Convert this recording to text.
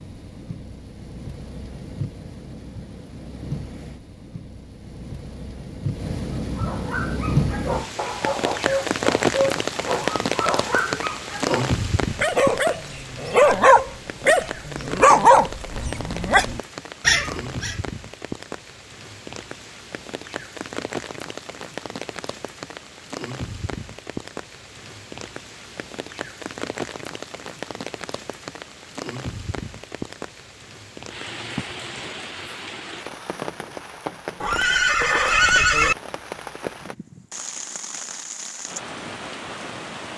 (no speech)